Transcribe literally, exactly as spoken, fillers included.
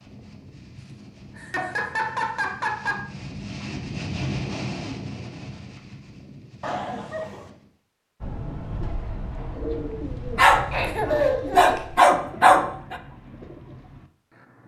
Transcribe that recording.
(no speech)